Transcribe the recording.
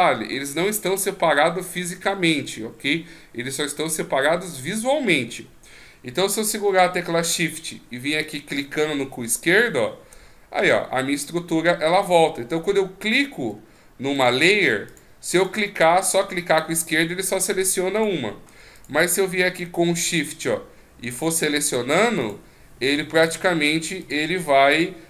Eles não estão separados fisicamente, ok? Eles só estão separados visualmente. Então, se eu segurar a tecla Shift e vir aqui clicando com o esquerdo, ó, aí, ó, a minha estrutura ela volta. Então, quando eu clico numa layer, se eu clicar, só clicar com o esquerdo, ele só seleciona uma. Mas se eu vier aqui com o Shift, ó, e for selecionando, ele praticamente vai